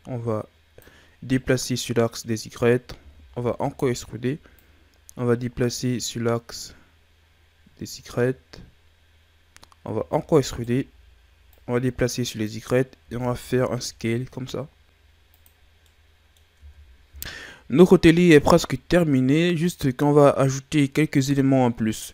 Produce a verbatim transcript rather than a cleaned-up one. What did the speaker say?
On va déplacer sur l'axe des Y. On va encore extruder. On va déplacer sur l'axe des Y. On va encore extruder. On va déplacer sur les Y et on va faire un scale comme ça. Notre atelier est presque terminé, juste qu'on va ajouter quelques éléments en plus.